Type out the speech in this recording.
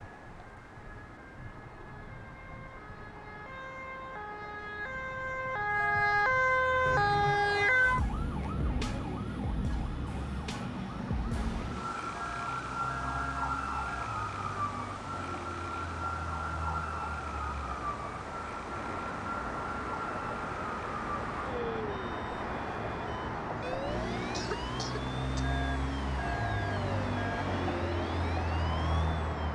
(no speech)